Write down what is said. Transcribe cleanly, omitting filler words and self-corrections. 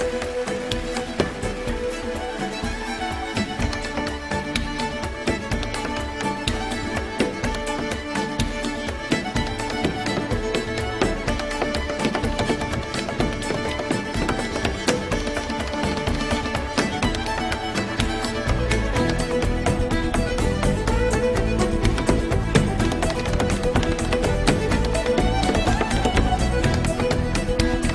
(no speech)